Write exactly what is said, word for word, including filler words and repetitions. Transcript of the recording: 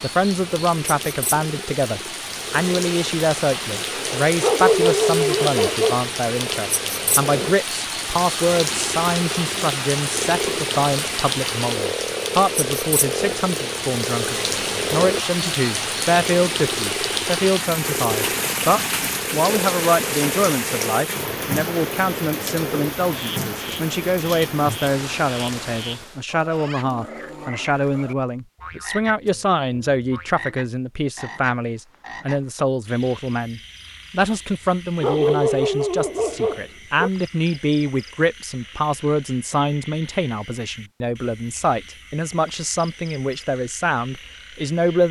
The Friends of the Rum Traffic have banded together, annually issue their circulars, raise fabulous sums of money to advance their interests, and by grips, passwords, signs and stratagems set at defiant public morals. Hertford reported six hundred performed drunkards, Norwich seventy-two, Fairfield fifty, Sheffield seventy-five. But, while we have a right to the enjoyments of life, we never will countenance sinful indulgences. When she goes away from us there is a shadow on the table, a shadow on the hearth, and a shadow in the dwelling. But swing out your signs, O ye traffickers in the peace of families, and in the souls of immortal men. Let us confront them with organisations just as secret, and, if need be, with grips and passwords and signs maintain our position. Nobler than sight, inasmuch as something in which there is sound is nobler